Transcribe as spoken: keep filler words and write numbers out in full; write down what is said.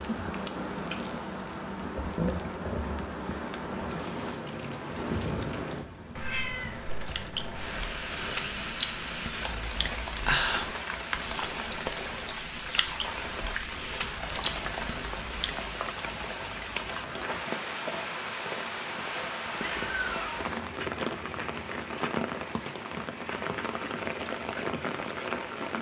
(no speech)